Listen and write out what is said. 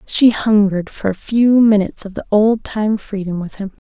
She hungered for a few minutes of the old-time freedom with him.